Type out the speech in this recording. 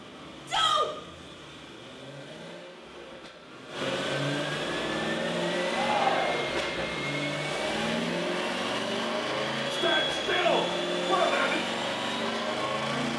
(no speech)